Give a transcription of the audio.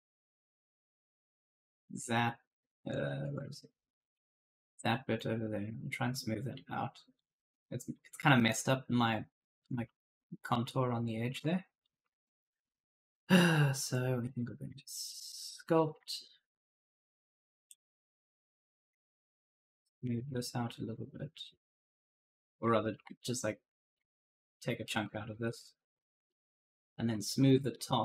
That, where is it? That bit over there. I'm trying to smooth it out. It's kind of messed up in my contour on the edge there. So I think we're going to sculpt. Move this out a little bit. Or rather, just like take a chunk out of this. And then smooth the top.